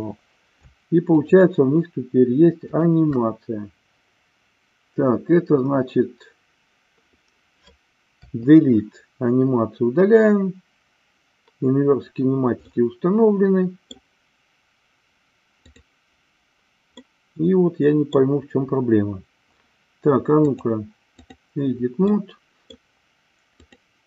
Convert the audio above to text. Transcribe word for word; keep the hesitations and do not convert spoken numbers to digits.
И получается, у них теперь есть анимация. Так, это значит delete. Анимацию удаляем. Universe кинематики установлены. И вот я не пойму, в чем проблема. Так, а ну-ка. Edit mode.